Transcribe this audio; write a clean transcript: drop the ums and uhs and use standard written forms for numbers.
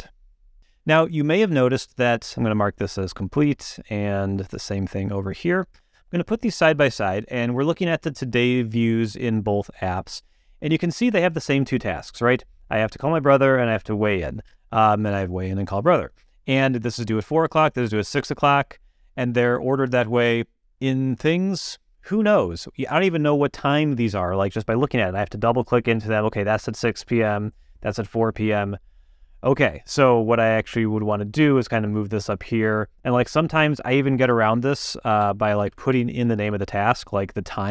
it. Now, you may have noticed that I'm going to mark this as complete and the same thing over here. I'm going to put these side by side, and we're looking at the today views in both apps. And you can see they have the same two tasks, right? I have to call my brother and I have to weigh in. And I have weigh in and call brother. And this is due at 4 o'clock, this is due at 6 o'clock, and they're ordered that way in things. Who knows? I don't even know what time these are, like just by looking at it. I have to double click into them. Okay, that's at 6 p.m., that's at 4 p.m. Okay, so what I actually would want to do is kind of move this up here. And like sometimes I even get around this by like putting in the name of the task, like the time.